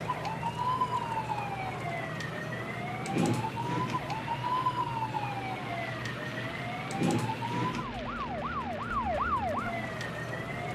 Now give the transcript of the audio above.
(no speech)